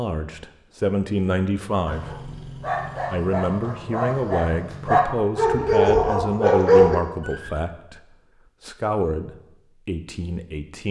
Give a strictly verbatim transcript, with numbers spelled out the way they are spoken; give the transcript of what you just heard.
Enlarged, seventeen ninety-five. I remember hearing a wag propose to add as another remarkable fact, scoured, eighteen eighteen.